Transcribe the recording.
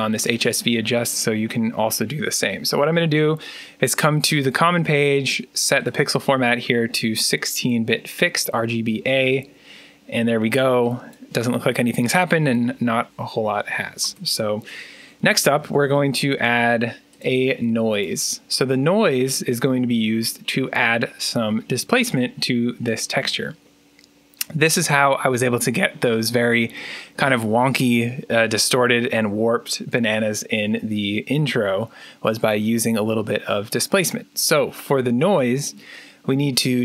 on this HSV adjust, so you can also do the same. So what I'm going to do is come to the common page, set the pixel format here to 16-bit fixed RGBA, and there we go. It doesn't look like anything's happened, and not a whole lot has. So next up, we're going to add a noise. So the noise is going to be used to add some displacement to this texture. This is how I was able to get those very kind of wonky, distorted and warped bananas in the intro, was by using a little bit of displacement. So for the noise, we need to